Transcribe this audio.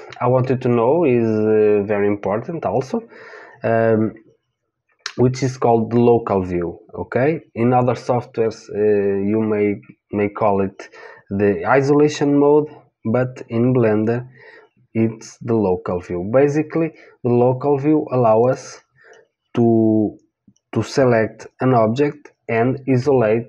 I wanted to know is very important also, which is called the local view. Okay, in other softwares you may call it the isolation mode, but in Blender it's the local view. Basically, the local view allows us to select an object and isolate